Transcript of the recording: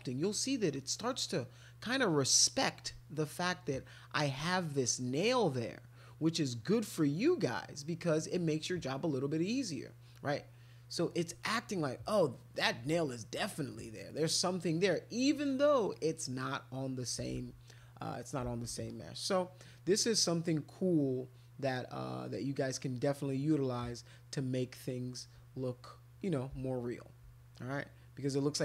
you'll see that it starts to kind of respect the fact that I have this nail there, which is good for you guys because it makes your job a little bit easier, right? So it's acting like, oh, that nail is definitely there. There's something there, even though it's not on the same, mesh. So this is something cool that that you guys can definitely utilize to make things look, more real. All right, because it looks like